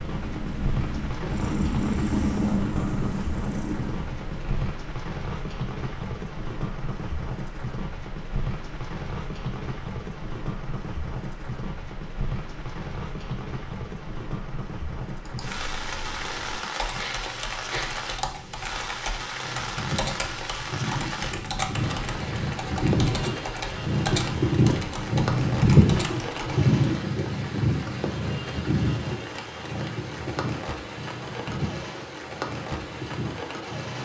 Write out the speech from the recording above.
(no speech)